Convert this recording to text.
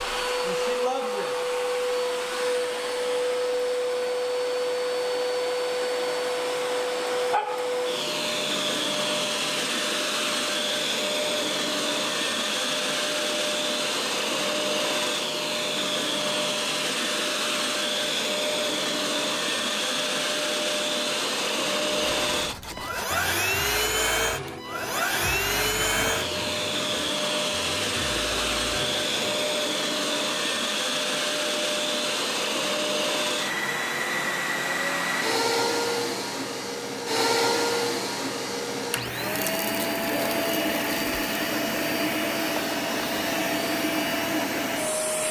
And she loves it.